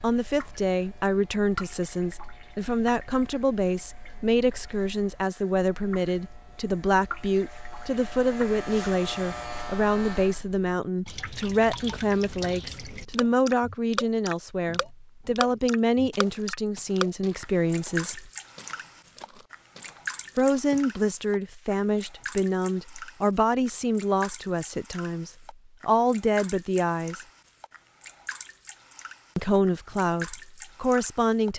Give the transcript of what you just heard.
On the 5th day I returned to Sissons, and from that comfortable base made excursions as the weather permitted to the Black Butte, to the foot of the Whitney Glacier, around the base of the mountain, to Rhett and Klamath Lakes, to the Modoc region and elsewhere, developing many interesting scenes and experiences. Frozen, blistered, famished, benumbed, our bodies seemed lost to us at times, all dead but the eyes. Cone of cloud, corresponding to